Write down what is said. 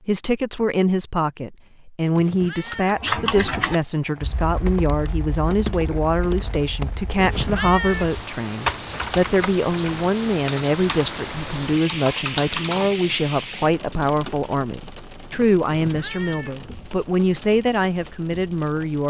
His tickets were in his pocket, and when he despatched the district messenger to Scotland Yard he was on his way to Waterloo Station to catch the Havre boat train. Let there be only one man in every district who can do as much, and by tomorrow we shall have quite a powerful army. True, I am Mr. Milburgh, but when you say that I have committed murder you